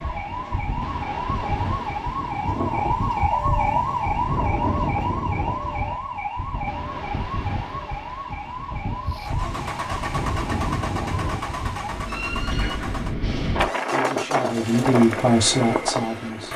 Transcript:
Really quite outside this.